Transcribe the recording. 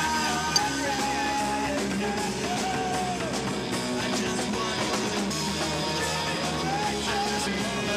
(no speech)